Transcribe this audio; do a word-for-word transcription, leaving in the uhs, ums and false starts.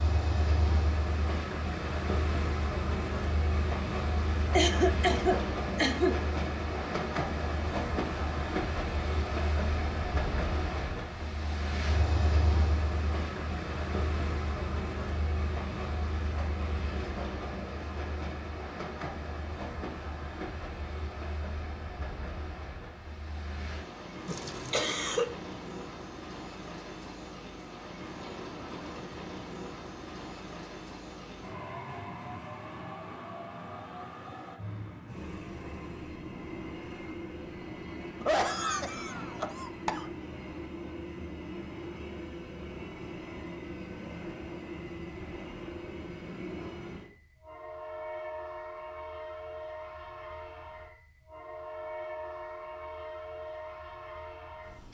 (no speech)